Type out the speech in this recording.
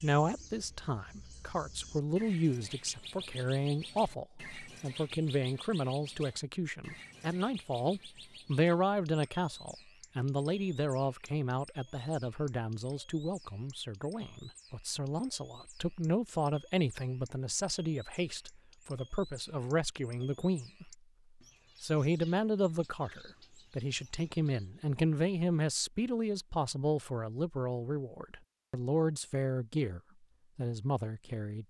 Now at this time, carts were little used except for carrying offal and for conveying criminals to execution. At nightfall, they arrived in a castle, and the lady thereof came out at the head of her damsels to welcome Sir Gawain. But Sir Launcelot took no thought of anything but the necessity of haste for the purpose of rescuing the queen. So he demanded of the carter that he should take him in and convey him as speedily as possible for a liberal reward. Her lord's fair gear that his mother carried